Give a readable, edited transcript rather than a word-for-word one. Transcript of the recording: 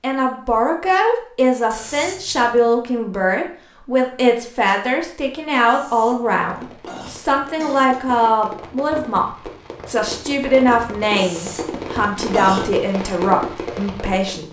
An aborigine is a thin, shabby-looking bird with its feathers sticking out all around, something like a live mop. "It's a stupid enough name," Humpty Dumpty interrupted impatiently.